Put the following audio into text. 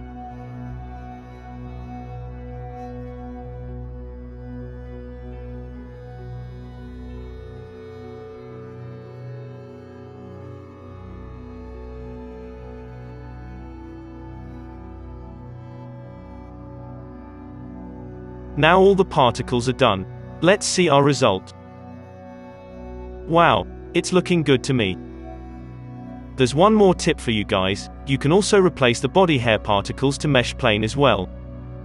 Now all the particles are done. Let's see our result. Wow, it's looking good to me. There's one more tip for you guys. You can also replace the body hair particles to mesh plane as well.